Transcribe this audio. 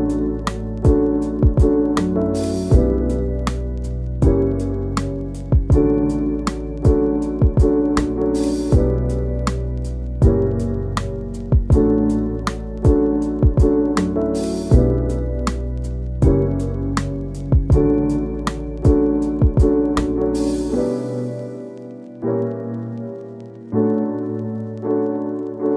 (no speech)